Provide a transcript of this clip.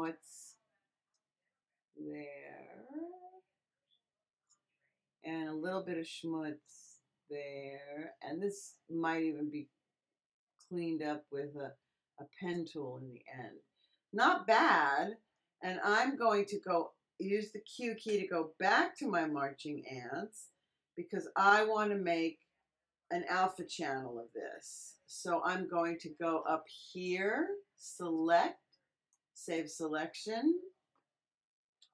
What's there, and a little bit of schmutz there, and this might even be cleaned up with a pen tool in the end. Not bad. And I'm going to go use the Q key to go back to my marching ants because I want to make an alpha channel of this. So I'm going to go up here, select, save selection,